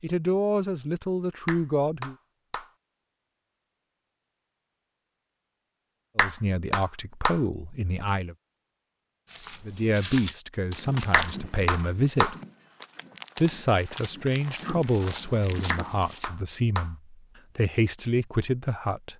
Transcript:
It adores as little the true God who dwells near the Arctic Pole in the Isle of the dear beast goes sometimes to pay him a visit. This sight a strange trouble swelled in the hearts of the seamen. They hastily quitted the hut,